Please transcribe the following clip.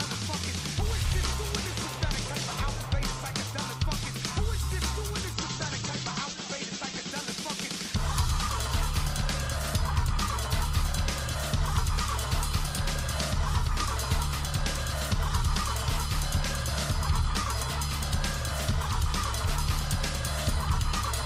(no speech)